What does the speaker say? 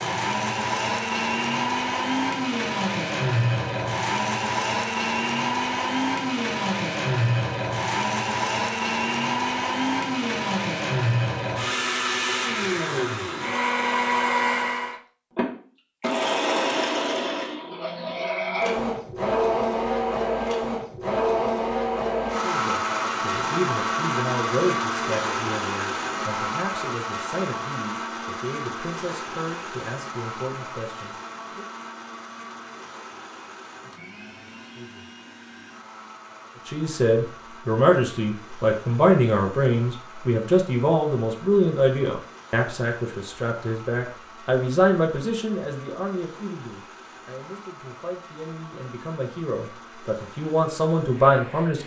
Even our road was scattered here and there, and perhaps it was the sight of these that gave the princess courage to ask the important question. She said, "Your Majesty, by combining our brains, we have just evolved the most brilliant idea." Knapsack which was strapped to his back. "I resign my position as the army of Urubu. I enlisted to fight the enemy and become a hero. But if you want someone to buy harness